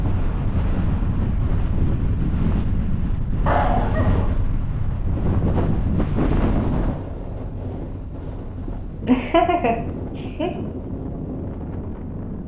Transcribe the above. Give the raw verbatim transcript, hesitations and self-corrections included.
(no speech)